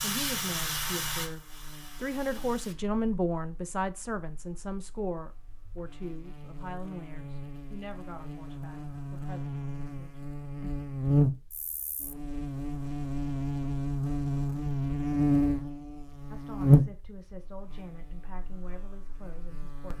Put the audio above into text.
When he was married, he observed, 300 horse of gentlemen born, besides servants, and some score or two of Highland lairds, who never got on horseback, were present. Passed on as if to assist old Janet in packing Waverley's clothes in his portmanteau.